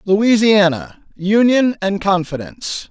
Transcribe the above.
Louisiana, Union and Confidence.